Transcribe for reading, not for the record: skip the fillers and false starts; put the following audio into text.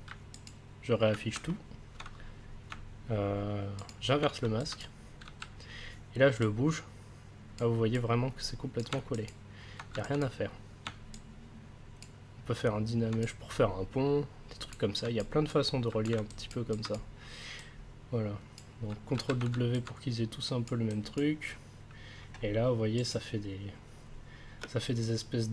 Je réaffiche tout. J'inverse le masque. Et là je le bouge. Là vous voyez vraiment que c'est complètement collé. Il n'y a rien à faire. On peut faire un dynamèche pour faire un pont, des trucs comme ça. Il y a plein de façons de relier un petit peu comme ça. Voilà. Donc CTRL W pour qu'ils aient tous un peu le même truc. Et là vous voyez ça fait des espèces